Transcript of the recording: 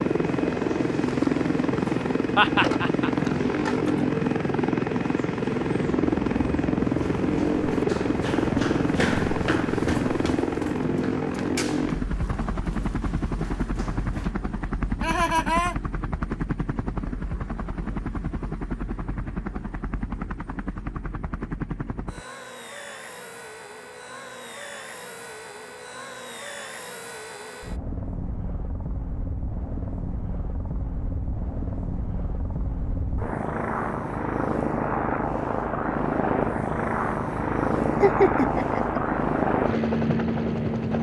(no speech)